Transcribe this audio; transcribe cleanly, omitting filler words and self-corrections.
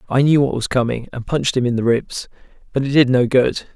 I knew what was coming and punched him in the ribs, but it did no good.